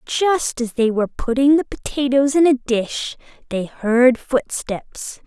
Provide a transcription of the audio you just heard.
Just as they were putting the potatoes in a dish, they heard footsteps.